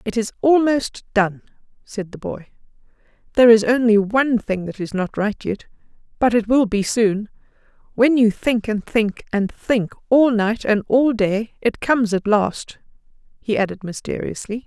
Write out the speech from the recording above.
"It is almost done," said the boy. "There is only one thing that is not right yet, but it will be soon. When you think and think and think all night and all day, it comes at last," he added mysteriously.